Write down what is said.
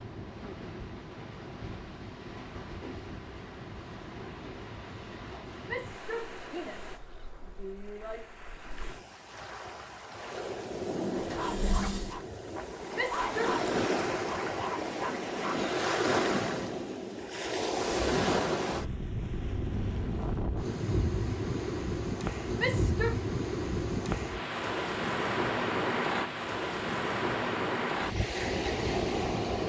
Mr. Penis, do you like... Mr.